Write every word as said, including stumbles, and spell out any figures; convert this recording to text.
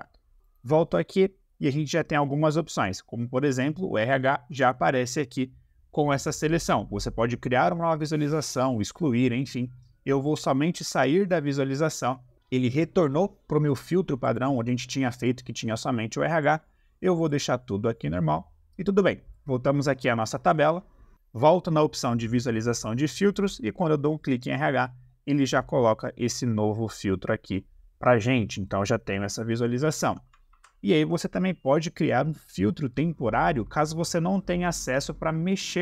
Volto aqui e a gente já tem algumas opções, como por exemplo, o R H já aparece aqui com essa seleção. Você pode criar uma nova visualização, excluir, enfim. Eu vou somente sair da visualização. Ele retornou para o meu filtro padrão, onde a gente tinha feito que tinha somente o R H. Eu vou deixar tudo aqui normal e tudo bem. Voltamos aqui à nossa tabela. Volto na opção de visualização de filtros e quando eu dou um clique em R H, ele já coloca esse novo filtro aqui para a gente. Então, eu já tenho essa visualização. E aí você também pode criar um filtro temporário caso você não tenha acesso para mexer